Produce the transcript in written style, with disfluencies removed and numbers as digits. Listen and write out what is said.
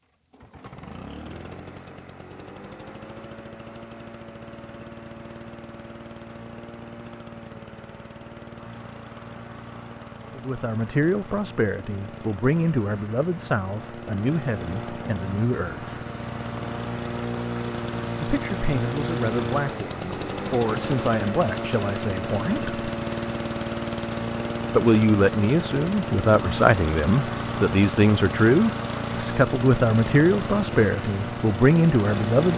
With our material prosperity, we'll bring into our beloved South a new heaven and a new earth. The picture painted was a rather black one, or since I am black, shall I say white? But will you let me assume, without reciting them, that these things are true? Coupled with our material prosperity, we'll bring into our beloved